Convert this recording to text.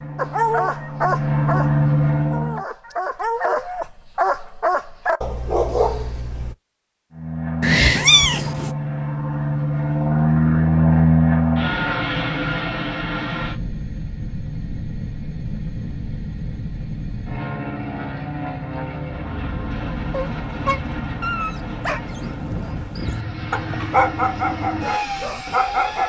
(no speech)